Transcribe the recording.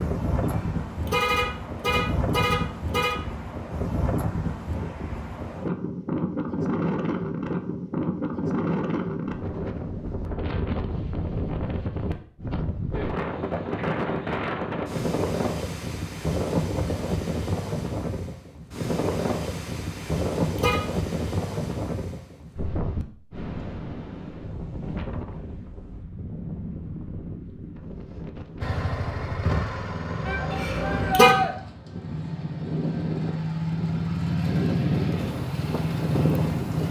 (no speech)